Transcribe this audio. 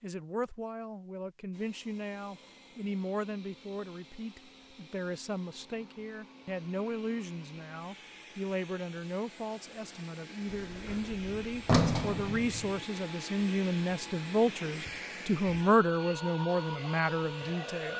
Is it worthwhile? Will it convince you now any more than before to repeat that there is some mistake here? You had no illusions now. You labored under no false estimate of either the ingenuity or the resources of this inhuman nest of vultures to whom murder was no more than a matter of detail.